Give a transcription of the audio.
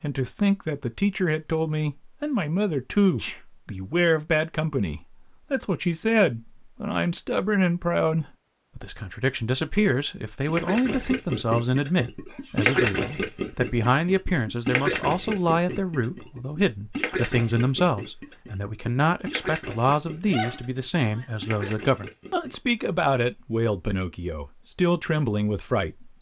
and to think that the teacher had told me, and my mother too, beware of bad company. That's what she said, but I'm stubborn and proud. But this contradiction disappears if they would only bethink themselves and admit, as is real, that behind the appearances there must also lie at their root, although hidden, the things in themselves, and that we cannot expect the laws of these to be the same as those that govern. Let's speak about it, wailed Pinocchio, still trembling with fright.